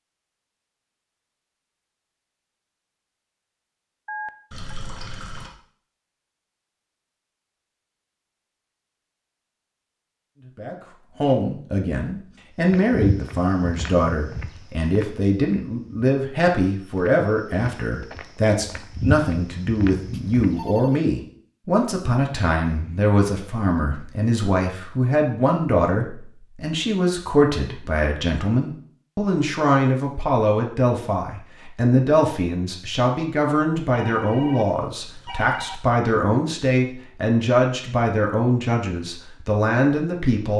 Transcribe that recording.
Back home again and married the farmer's daughter. And if they didn't live happy forever after, that's nothing to do with you or me. Once upon a time, there was a farmer and his wife who had one daughter, and she was courted by a gentleman. In shrine of Apollo at Delphi, and the Delphians shall be governed by their own laws, taxed by their own state, and judged by their own judges. The land and the people